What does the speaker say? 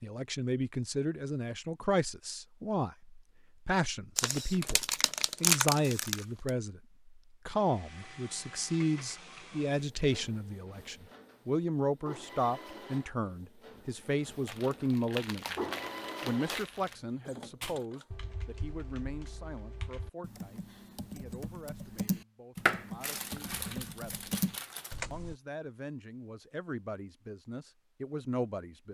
The election may be considered as a national crisis. Why? Passions of the people, anxiety of the president, calm which succeeds the agitation of the election. William Roper stopped and turned. His face was working malignantly. When Mr. Flexen had supposed that he would remain silent for a fortnight, he had overestimated both his modesty and his reticence. As long as that avenging was everybody's business, it was nobody's business.